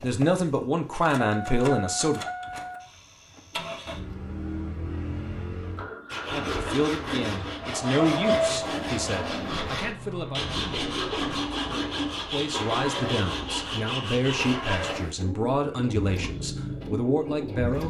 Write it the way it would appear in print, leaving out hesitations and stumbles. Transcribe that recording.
There's nothing but one quinine pill and a soda. I feel it again. It's no use, he said. I can't fiddle about it. Place rise the downs, now bare sheep pastures and broad undulations, with a wart-like barrow